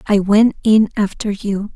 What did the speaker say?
I went in after you.